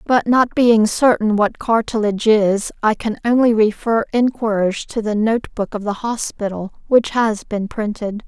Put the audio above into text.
But not being certain what cartilage is, I can only refer inquirers to the notebook of the hospital, which has been printed.